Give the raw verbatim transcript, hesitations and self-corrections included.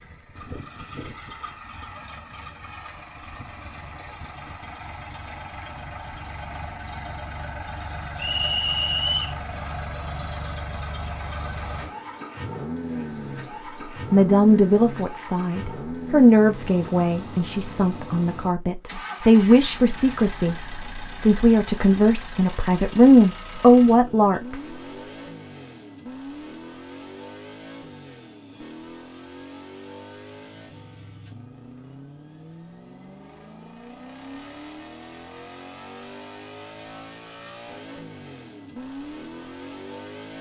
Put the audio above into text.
Madame de Villefort sighed. Her nerves gave way, and she sunk on the carpet. "They wish for secrecy, since we are to converse in a private room. Oh, what larks!"